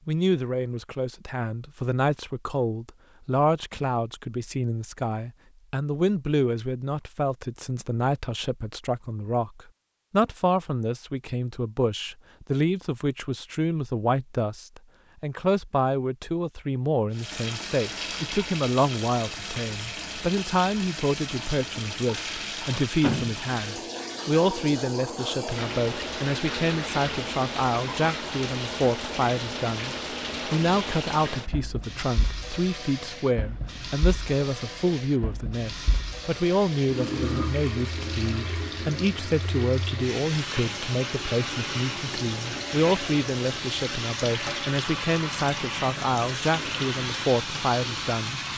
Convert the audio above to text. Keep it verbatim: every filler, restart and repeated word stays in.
We knew the rain was close at hand, for the nights were cold, large clouds could be seen in the sky, and the wind blew as we had not felt it since the night our ship had struck on the rock. Not far from this we came to a bush, the leaves of which were strewn with a white dust, and close by were two or three more in the same state. It took him a long while to tame, but in time he taught it to perch on his wrist, and to feed from his hand. We all three then left the ship in our boat, and as we came in sight of Shark Isle, Jack, who was on the fort, fired his gun. We now cut out a piece of the trunk, three feet square, and this gave us a full view of the nest. But we all knew that it was of no use to leave, and each set to work to do all he could to make the place look neat and clean. We all three then left the ship in our boat, and as we came in sight of Shark Isle, Jack, who was on the fort, fired his gun.